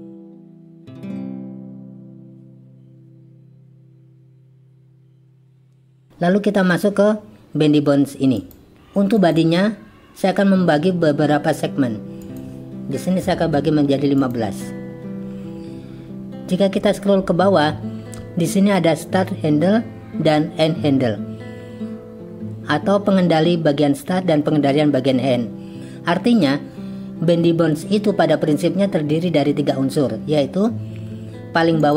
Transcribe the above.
Lalu kita masuk ke bendy bones ini. Untuk badinya saya akan membagi beberapa segmen. Di sini saya akan bagi menjadi 15. Jika kita scroll ke bawah, di sini ada start handle dan end handle, atau pengendali bagian start dan pengendalian bagian end. Artinya bendy bones itu pada prinsipnya terdiri dari 3 unsur, yaitu paling bawah